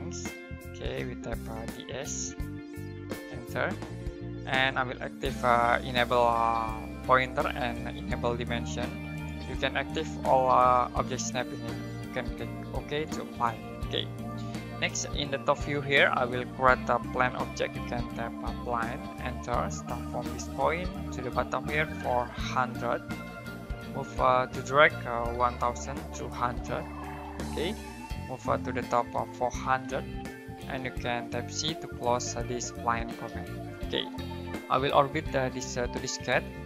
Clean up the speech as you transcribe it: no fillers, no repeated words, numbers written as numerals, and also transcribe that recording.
Okay, we type ds, enter, and I will active enable pointer and enable dimension. You can active all object snapping. You can click OK to apply. Okay. Next, in the top view here, I will create a plane object. You can tap plane, enter, start from this point to the bottom here for 100. Move to drag 1200. Okay. Move to the top of 400, and you can tap C to close this plane comment. Okay. I will orbit this to this cat.